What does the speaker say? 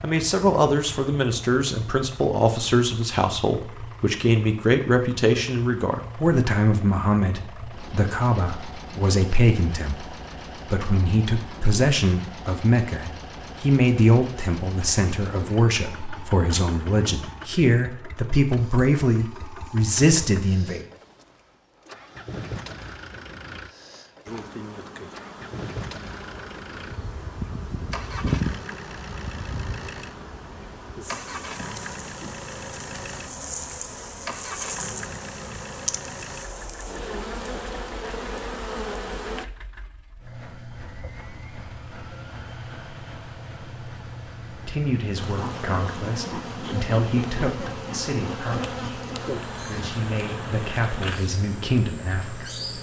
I made several others for the ministers and principal officers of his household, which gained me great reputation and regard. Before the time of Muhammad, the Kaaba was a pagan temple, but when he took possession of Mecca, he made the old temple the center of worship for his own religion. Here, the people bravely resisted the invasion. Continued his work of conquest until he took the city of Carthage, which he made the capital of his new kingdom in Africa.